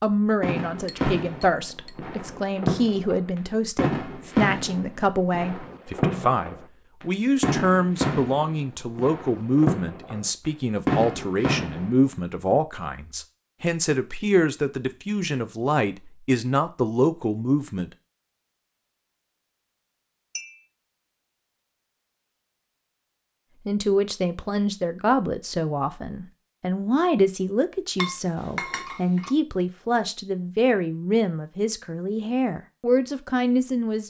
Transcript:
"A murrain on such pagan thirst!" exclaimed he who had been toasted, snatching the cup away. 55. We use terms belonging to local movement in speaking of alteration and movement of all kinds. Hence it appears that the diffusion of light is not the local movement. Into which they plunge their goblets so often. And why does he look at you so, and deeply flush to the very rim of his curly hair? Words of kindness and wisdom